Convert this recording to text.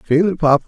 Philip